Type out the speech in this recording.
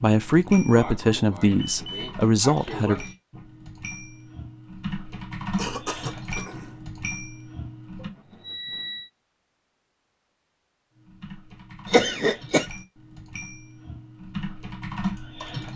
By a frequent repetition of these, a result had